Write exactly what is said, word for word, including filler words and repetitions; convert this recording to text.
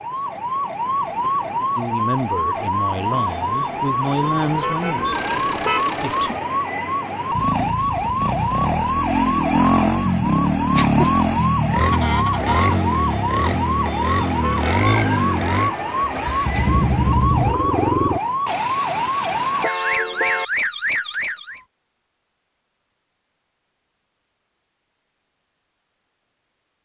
Remembered in my line with my land's round. It took